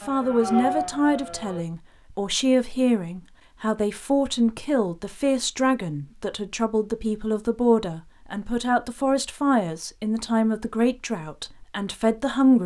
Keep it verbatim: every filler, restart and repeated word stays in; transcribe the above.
Father was never tired of telling, or she of hearing, how they fought and killed the fierce dragon that had troubled the people of the border, and put out the forest fires in the time of the great drought, and fed the hungry